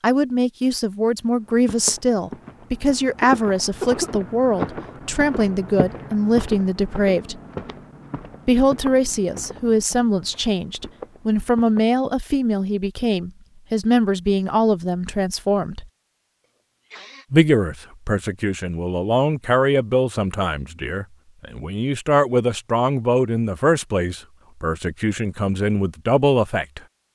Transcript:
I would make use of words more grievous still, because your avarice afflicts the world, trampling the good and lifting the depraved. Behold Tiresias, who his semblance changed, when from a male a female he became, his members being all of them transformed. Vigorous persecution will alone carry a bill sometimes, dear, and when you start with a strong vote in the first place, persecution comes in with double effect.